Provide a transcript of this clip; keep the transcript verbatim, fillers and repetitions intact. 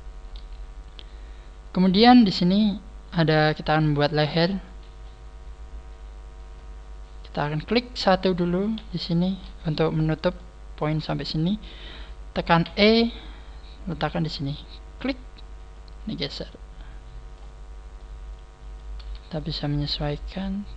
Kemudian di sini ada, kita akan membuat leher. Kita akan klik satu dulu di sini untuk menutup poin sampai sini. Tekan E, letakkan di sini. Klik, ini geser. Kita bisa menyesuaikan.